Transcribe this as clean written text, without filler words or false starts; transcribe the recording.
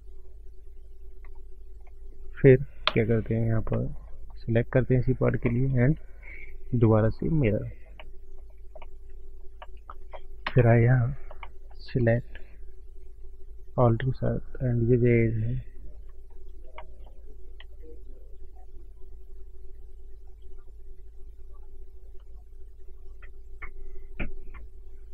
फिर क्या करते हैं, यहाँ पर सिलेक्ट करते हैं इसी पार्ट के लिए एंड दोबारा से मिरर। फिर आए यहाँ सिलेक्ट ऑल टू साथ एंड ये जो एज है